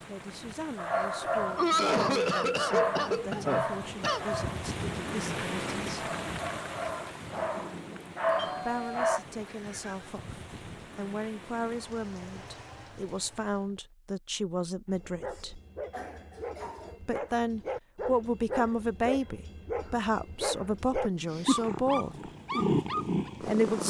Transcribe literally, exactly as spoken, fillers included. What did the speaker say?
Lady Susanna was born with those unfortunate wizards with disabilities. Baroness had taken herself off, and when inquiries were made, it was found that she was at Madrid. But then, what would become of a baby? Perhaps of a Popenjoy so born? And it would